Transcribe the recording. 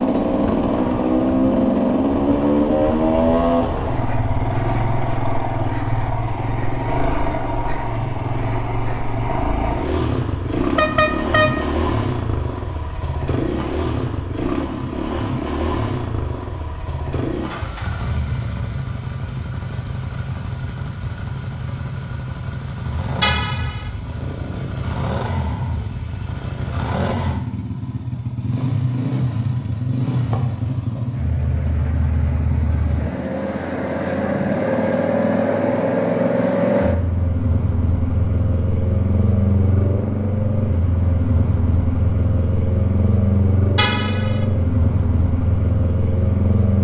(no speech)